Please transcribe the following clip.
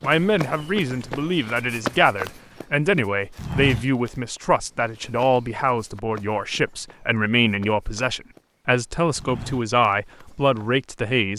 My men have reason to believe that it is gathered, and anyway, they view with mistrust that it should all be housed aboard your ships and remain in your possession. As telescoped to his eye, Blood raked the haze